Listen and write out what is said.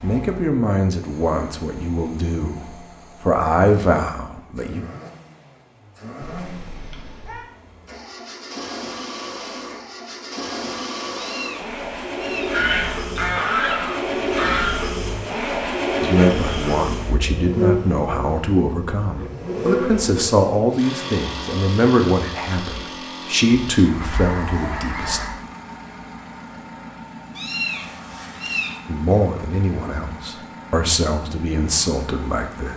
Make up your minds at once what you will do, for I vow that you... led by one which he did not know how to overcome. When the princess saw all these things and remembered what had happened, she too fell into the deepest, more than anyone else, ourselves to be insulted like this.